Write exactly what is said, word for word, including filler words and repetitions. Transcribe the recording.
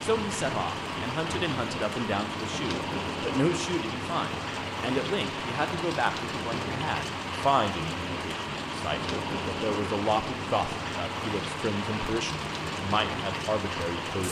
So he set off, and hunted and hunted up and down for the shoe, but no shoe did he find, and at length he had to go back with the one he had. Finding the cipher that there was a lot of gossip about Felix Trim's impression, might have arbitrary code